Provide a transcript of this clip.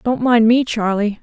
Don't mind me, Charlie.